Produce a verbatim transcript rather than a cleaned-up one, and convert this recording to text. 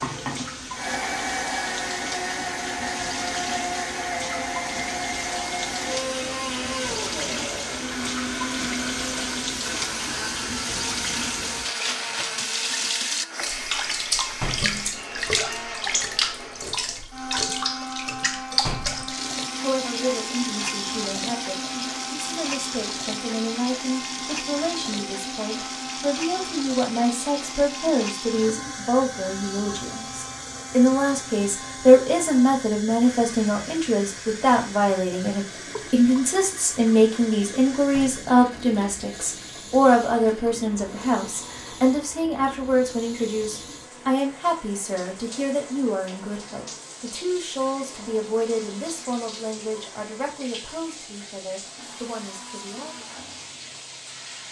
Exploration at this point revealed to you what my sex prefers to these vulgar eulogiums. In the last case, there is a method of manifesting our interest without violating it. It consists in making these inquiries of domestics, or of other persons of the house, and of saying afterwards when introduced, "I am happy, sir, to hear that you are in good health." The two shoals to be avoided in this form of language are directly opposed to each other. The one is trivial,